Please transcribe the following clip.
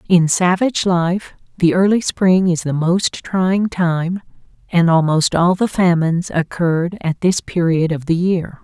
In savage life, the early spring is the most trying time, and almost all the famines occurred at this period of the year.